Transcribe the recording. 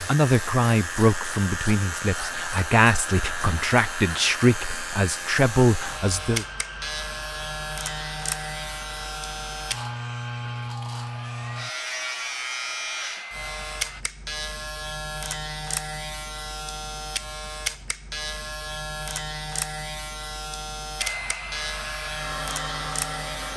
Another cry broke from between his lips, a ghastly, contracted shriek, as treble as the...